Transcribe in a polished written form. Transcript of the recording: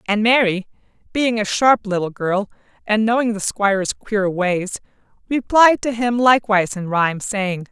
And Mary, being a sharp little girl, and knowing the squire's queer ways, replied to him likewise in rhyme, saying,